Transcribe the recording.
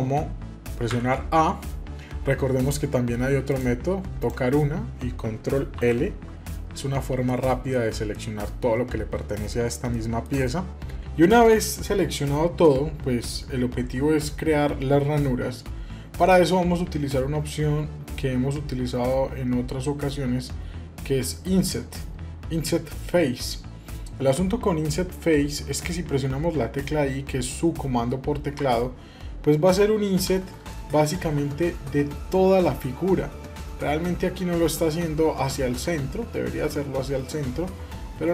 como presionar A. Recordemos que también hay otro método, tocar una y control L. Es una forma rápida de seleccionar todo lo que le pertenece a esta misma pieza. Y una vez seleccionado todo, pues el objetivo es crear las ranuras. Para eso vamos a utilizar una opción que hemos utilizado en otras ocasiones, que es Inset Face. El asunto con Inset Face es que si presionamos la tecla I, que es su comando por teclado, pues va a ser un inset básicamente de toda la figura. Realmente aquí no lo está haciendo hacia el centro, debería hacerlo hacia el centro,